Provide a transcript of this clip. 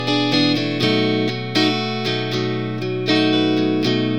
(no speech)